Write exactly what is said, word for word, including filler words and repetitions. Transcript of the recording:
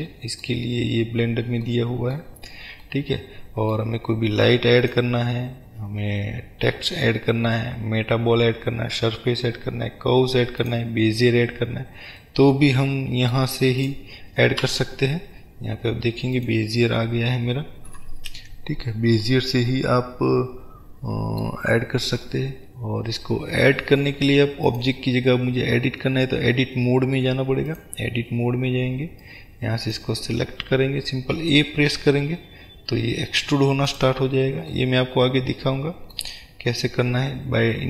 इसके लिए ये ब्लेंडर में दिया हुआ है, ठीक है। और हमें कोई भी लाइट ऐड करना है, हमें टेक्स्ट ऐड करना है, मेटाबॉल ऐड करना है, सरफेस ऐड करना है, कर्व्स ऐड करना है, बेजियर ऐड करना है, तो भी हम यहाँ से ही ऐड कर सकते हैं। यहाँ पे आप देखेंगे बेजियर आ गया है मेरा, ठीक है। बेजियर से ही आप ऐड कर सकते हैं। और इसको ऐड करने के लिए आप ऑब्जेक्ट की जगह मुझे एडिट करना है तो एडिट मोड में जाना पड़ेगा। एडिट मोड में जाएंगे, यहाँ से इसको सिलेक्ट करेंगे, सिंपल ए प्रेस करेंगे तो ये एक्सट्रूड होना स्टार्ट हो जाएगा। ये मैं आपको आगे दिखाऊंगा कैसे करना है बाय